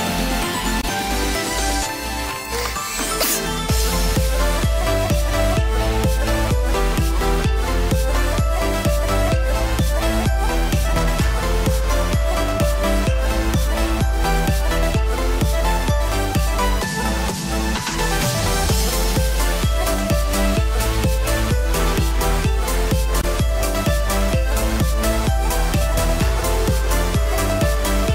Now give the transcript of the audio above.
(no speech)